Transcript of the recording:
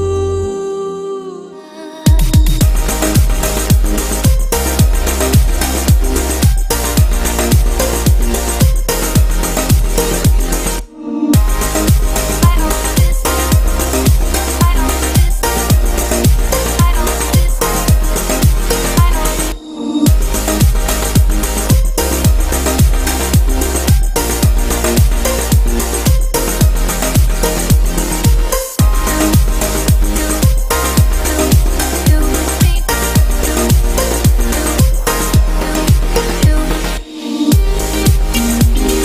(no speech)